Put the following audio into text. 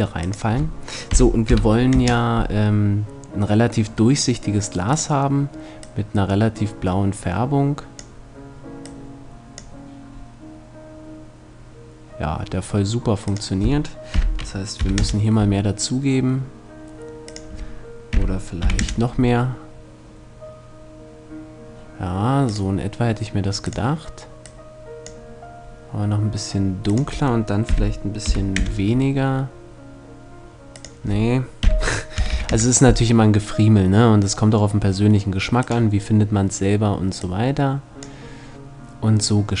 reinfallen. So, und wir wollen ja ein relativ durchsichtiges Glas haben mit einer relativ blauen Färbung. Ja, der voll super funktioniert. Das heißt, wir müssen hier mal mehr dazugeben. Oder vielleicht noch mehr. Ja, so in etwa hätte ich mir das gedacht. Aber noch ein bisschen dunkler und dann vielleicht ein bisschen weniger. Nee. Also es ist natürlich immer ein Gefriemel, ne? Und es kommt auch auf den persönlichen Geschmack an. Wie findet man es selber und so weiter. Und so